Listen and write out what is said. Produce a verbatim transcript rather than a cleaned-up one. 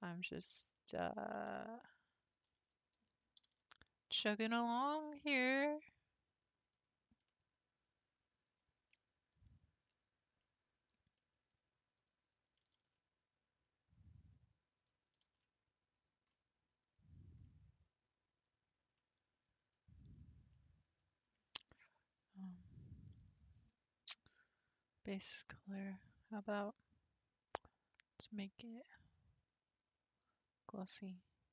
I'm just uh, chugging along here. Um, base color, how about let's make it glossy.